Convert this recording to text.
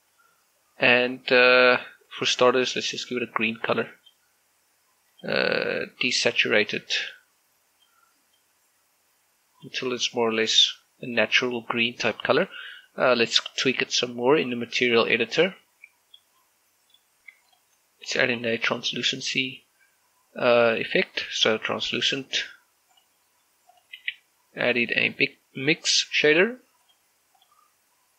And for starters, let's just give it a green color. Desaturate it until it's more or less a natural green type color. Let's tweak it some more in the material editor. Let's add in a translucency effect, so translucent. Added a big mix shader.